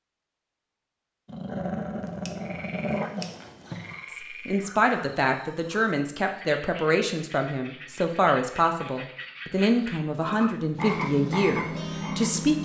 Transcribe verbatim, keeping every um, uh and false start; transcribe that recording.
in spite of the fact that the Germans kept their preparations from him, so far as possible, with an income of one hundred fifty a year. To speak